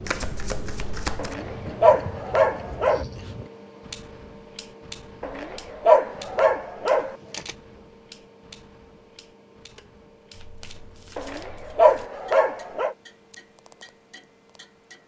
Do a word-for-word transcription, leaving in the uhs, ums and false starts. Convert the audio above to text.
(no speech)